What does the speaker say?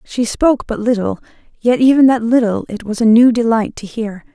She spoke but little, yet even that little it was a new delight to hear.